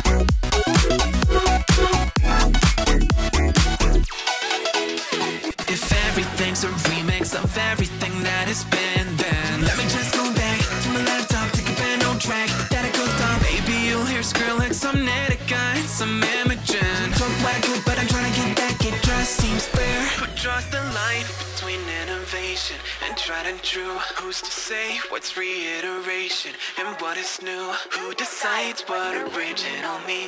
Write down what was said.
If everything's a remix of everything that has been, then let me just go back to my laptop, take a band on track that I cooked up. Maybe you'll hear Skrillex, some Netica, and some Imogen. Talk what I do, but I'm trying to get back, it just seems fair. But draws the line between innovation and tried and true. Who's to say what's reiteration and what is new? Who decides what original means?